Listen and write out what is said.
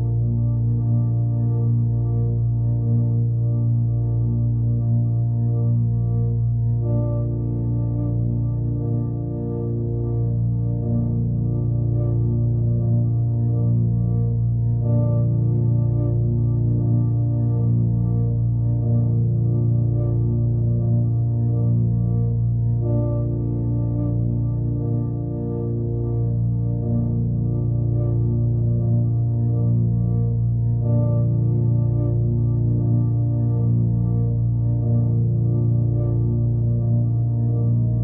(no speech)